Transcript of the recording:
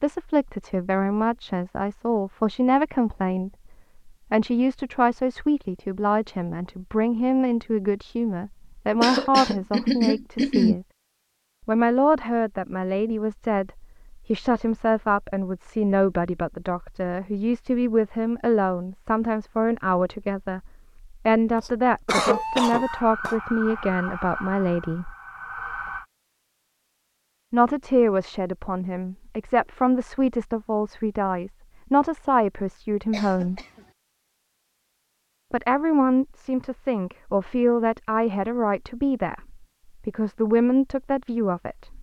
This afflicted her very much, as I saw, for she never complained, and she used to try so sweetly to oblige him and to bring him into a good humour, that my heart has often ached to see it. When my lord heard that my lady was dead, he shut himself up and would see nobody but the doctor, who used to be with him alone, sometimes for an hour together, and after that the doctor never talked with me again about my lady. Not a tear was shed upon him, except from the sweetest of all sweet eyes. Not a sigh pursued him home. But everyone seemed to think or feel that I had a right to be there, because the women took that view of it,